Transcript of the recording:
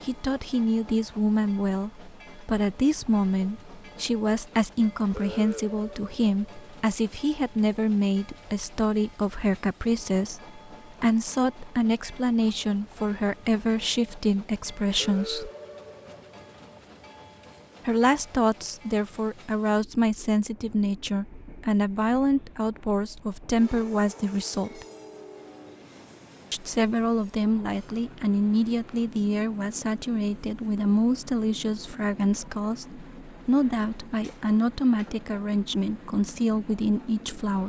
He thought he knew this woman well, but at this moment she was as incomprehensible to him as if he had never made a study of her caprices and sought an explanation for her ever-shifting expressions. Her last thoughts therefore aroused my sensitive nature, and a violent outburst of temper was the result. I touched several of them lightly, and immediately the air was saturated with a most delicious fragrance caused, no doubt, by an automatic arrangement concealed within each flower.